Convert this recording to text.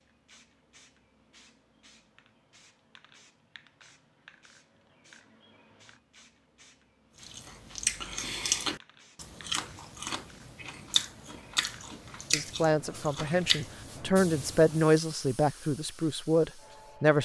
His glance of comprehension turned and sped noiselessly back through the spruce wood, never